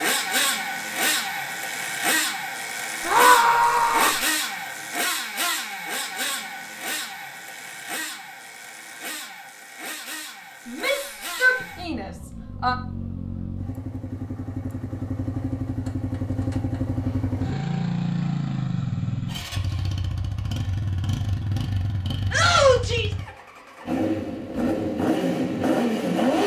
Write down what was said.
Mr. Penis. Oh, jeez.